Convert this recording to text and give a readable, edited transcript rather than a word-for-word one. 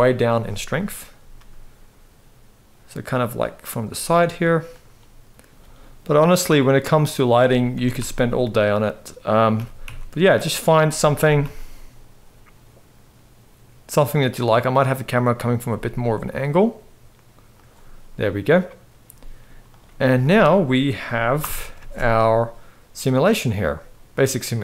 way down in strength. So kind of like from the side here. But honestly, when it comes to lighting, you could spend all day on it. But yeah, just find something that you like. I might have the camera coming from a bit more of an angle. There we go. And now we have our simulation here, basic simulation.